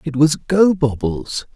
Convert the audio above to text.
It was Go Bobbles.